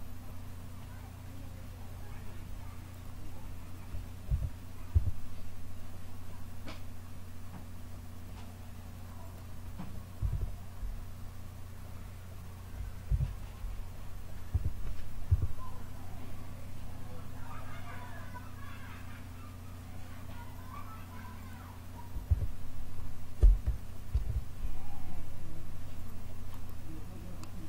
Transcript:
(no speech)